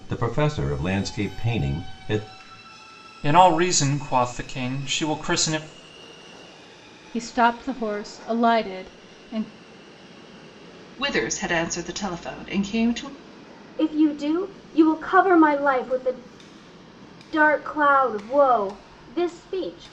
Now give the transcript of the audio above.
The professor of landscape painting had... In all reason, quoth the king, she will christen it... He stopped the horse, alighted, and... Withers had answered the telephone and came to... If you do, you will cover my life with a dark cloud of woe. This speech